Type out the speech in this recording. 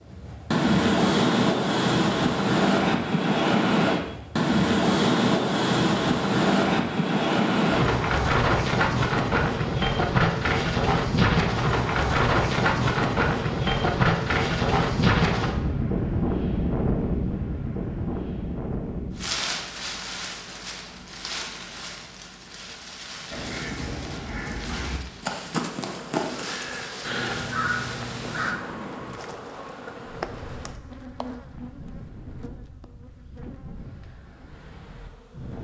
(no speech)